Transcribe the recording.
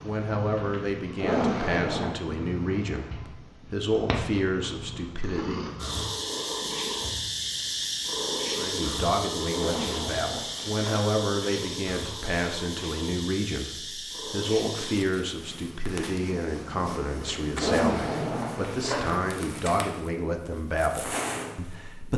When, however, they began to pass into a new region, his old fears of stupidity doggedly let him babble. When, however, they began to pass into a new region, his old fears of stupidity and incompetence reassailed him. But this time he doggedly let them babble.